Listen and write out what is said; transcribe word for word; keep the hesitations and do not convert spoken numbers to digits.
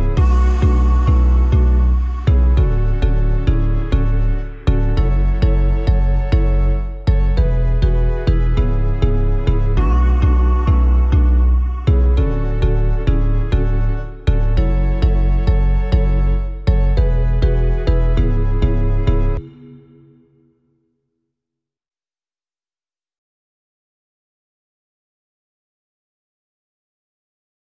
(no speech)